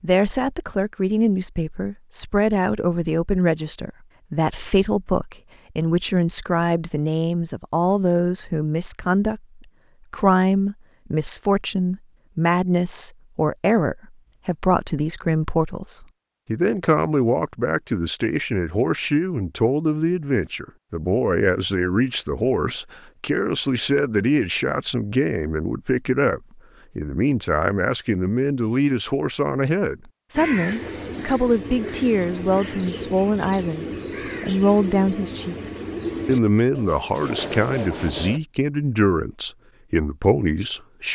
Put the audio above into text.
There sat the clerk reading a newspaper, spread out over the open register, that fatal book in which are inscribed the names of all those whom misconduct, crime, misfortune, madness, or error have brought to these grim portals. He then calmly walked back to the station at Horseshoe and told of the adventure. The boy, as they reached the horse, carelessly said that he had shot some game and would pick it up, in the meantime asking the men to lead his horse on ahead. Suddenly, a couple of big tears welled from his swollen eyelids and rolled down his cheeks. In the men, the hardest kind of physique and endurance. In the ponies,